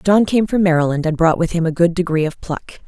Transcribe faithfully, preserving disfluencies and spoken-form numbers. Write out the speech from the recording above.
Don came from Maryland and brought with him a good degree of pluck.